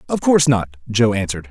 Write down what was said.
"Of course not," Joe answered.